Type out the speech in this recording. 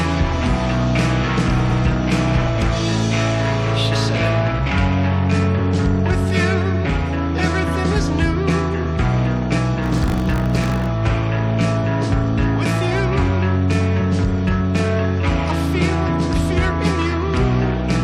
(no speech)